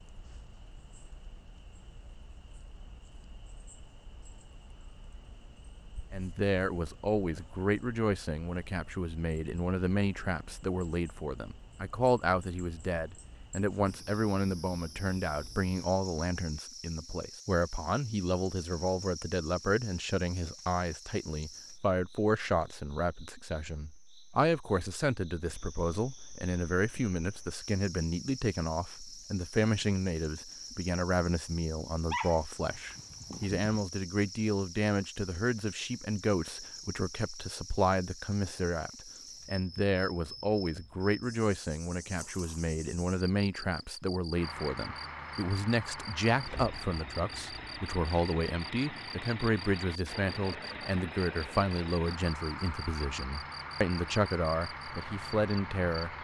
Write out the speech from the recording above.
And there was always great rejoicing when a capture was made in one of the many traps that were laid for them. I called out that he was dead, and at once everyone in the boma turned out, bringing all the lanterns in the place. Whereupon he leveled his revolver at the dead leopard, and shutting his eyes tightly, fired 4 shots in rapid succession. I of course assented to this proposal, and in a very few minutes the skin had been neatly taken off, and the famishing natives began a ravenous meal on the raw flesh. These animals did a great deal of damage to the herds of sheep and goats which were kept to supply the commissariat, and there was always great rejoicing when a capture was made in one of the many traps that were laid for them. It was next jacked up from the trucks, which were hauled away empty, the temporary bridge was dismantled, and the girder finally lowered gently into position. Frightened the Chukadar that he fled in terror,